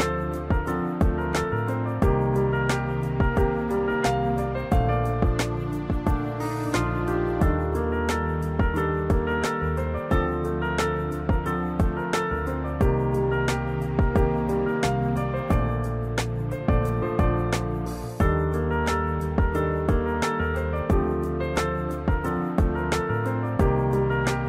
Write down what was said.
(no speech)